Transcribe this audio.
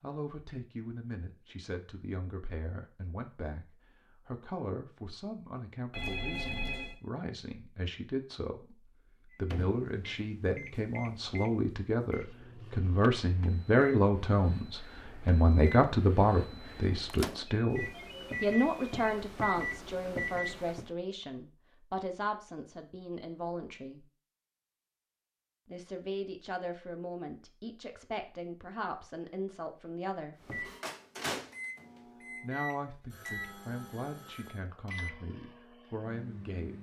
"I'll overtake you in a minute," she said to the younger pair, and went back, her color, for some unaccountable reason, rising as she did so. The miller and she then came on slowly together, conversing in very low tones, and when they got to the bottom, they stood still. He had not returned to France during the First Restoration, but his absence had been involuntary. They surveyed each other for a moment, each expecting, perhaps, an insult from the other. "Now I think that I am glad she can't come with me, for I am engaged,"